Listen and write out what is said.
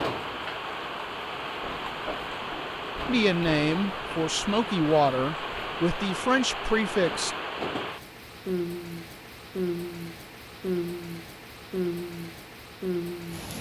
Indian name for smoky water with the French prefix